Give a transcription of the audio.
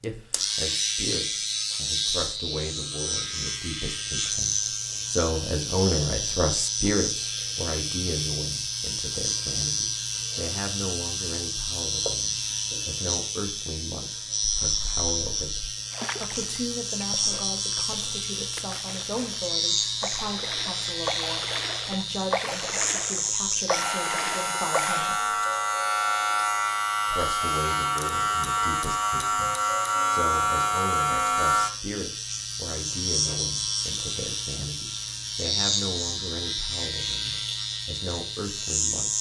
If, as spirit, I thrust away the world in the deepest contempt, so, as owner, I thrust spirits or ideas away into their vanity. They have no longer any power over me, as no earthly monk has power over them. A platoon of the national guards would constitute itself on its own authority a private council of war, and judge and execute captured and killed within 500. Thrust away the world in the deepest contempt, so, as owner, I thrust spirits or ideas away into their vanity. They have no longer any power over me, as no earthly monk